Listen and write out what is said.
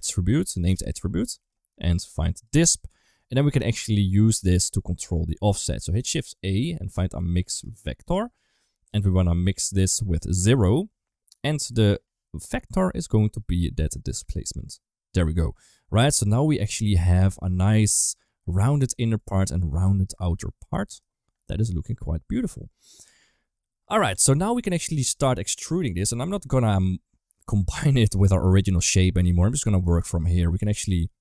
attribute, named attribute, and find disp. And then we can actually use this to control the offset. So hit Shift A and find our mix vector. And we want to mix this with 0. And the vector is going to be that displacement. There we go. Right, so now we actually have a nice rounded inner part and rounded outer part. That is looking quite beautiful. Alright, so now we can actually start extruding this. And I'm not gonna combine it with our original shape anymore. I'm just gonna work from here. We can actually